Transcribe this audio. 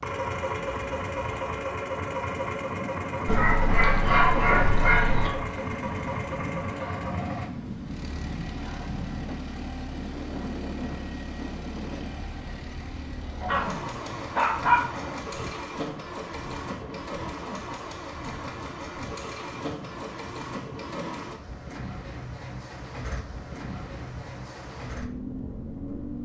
(no speech)